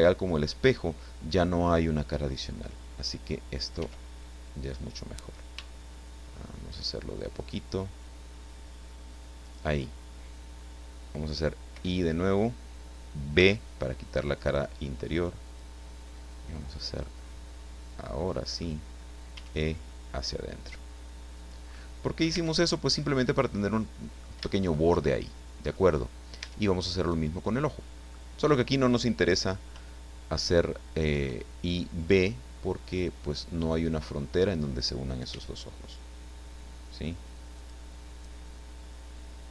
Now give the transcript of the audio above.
como el espejo, ya no hay una cara adicional. Así que esto ya es mucho mejor. Vamos a hacerlo de a poquito. Ahí. Vamos a hacer I de nuevo. B para quitar la cara interior. Y vamos a hacer ahora sí E hacia adentro. ¿Por qué hicimos eso? Pues simplemente para tener un pequeño borde ahí. ¿De acuerdo? Y vamos a hacer lo mismo con el ojo. Solo que aquí no nos interesa hacer I, B, porque pues no hay una frontera en donde se unan esos dos ojos. ¿Sí?